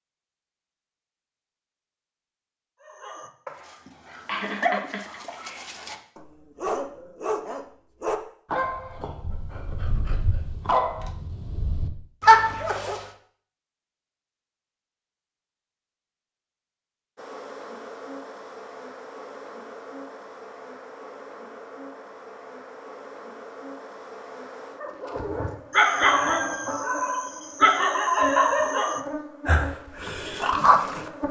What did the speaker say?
(no speech)